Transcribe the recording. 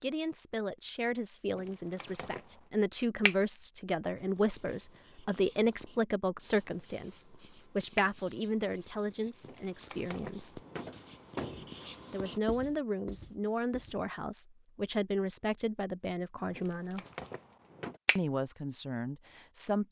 Gideon Spilett shared his feelings in this respect, and the two conversed together in whispers of the inexplicable circumstance, which baffled even their intelligence and experience. There was no one in the rooms, nor in the storehouse, which had been respected by the band of Quadrumano. He was concerned, some